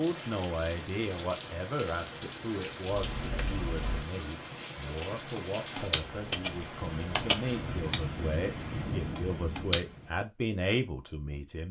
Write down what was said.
No idea whatever as to who it was that he was to make, nor for what purpose he was coming to meet Gilverthwaite, if Gilverthwaite had been able to meet him.